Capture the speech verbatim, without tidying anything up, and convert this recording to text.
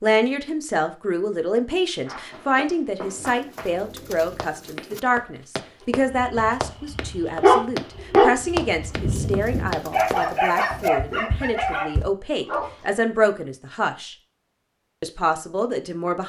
Lanyard himself grew a little impatient, finding that his sight failed to grow accustomed to the darkness, because that last was too absolute, pressing against his staring eyeballs like a black fluid impenetrably opaque, as unbroken as the hush. It was possible that De Morbihan